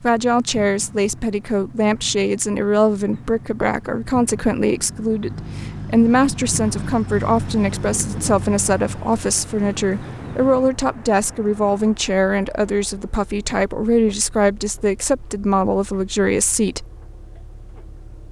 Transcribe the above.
Fragile chairs, lace petticoat, lampshades, and irrelevant bric-a-brac are consequently excluded, and the master's sense of comfort often expresses itself in a set of office furniture, a roller-top desk, a revolving chair, and others of the puffy type already described as the accepted model of a luxurious seat.